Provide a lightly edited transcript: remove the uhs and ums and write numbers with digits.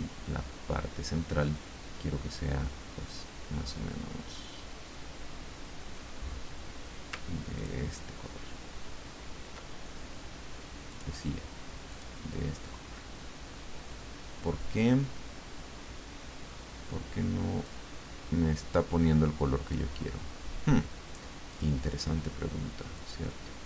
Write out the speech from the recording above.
la parte central quiero que sea pues más o menos de este color, decía de este color. ¿Por qué no me está poniendo el color que yo quiero? Interesante pregunta, ¿cierto?